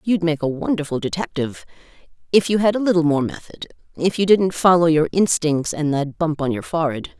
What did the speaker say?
You'd make a wonderful detective if you had a little more method, if you didn't follow your instincts and that bump on your forehead.